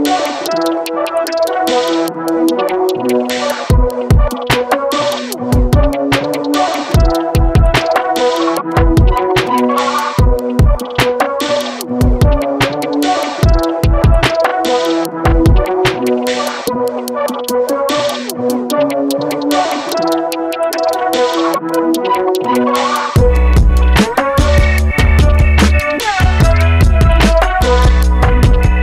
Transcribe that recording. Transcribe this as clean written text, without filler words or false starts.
(no speech)